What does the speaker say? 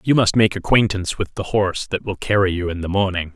You must make acquaintance with the horse that will carry you in the morning.